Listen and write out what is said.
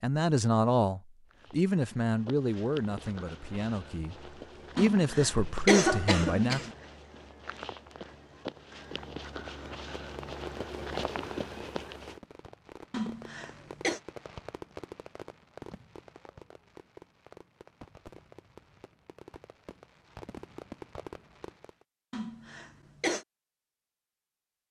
And that is not all. Even if man really were nothing but a piano key, even if this were proved to him by natural...